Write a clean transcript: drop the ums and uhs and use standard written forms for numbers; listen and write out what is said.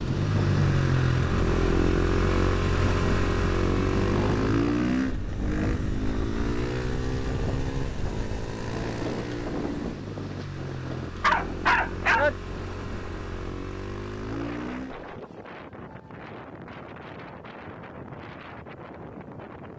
(no speech)